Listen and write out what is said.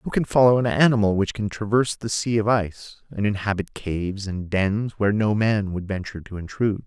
Who can follow an animal which can traverse the sea of ice, and inhabit caves and dens where no man would venture to intrude?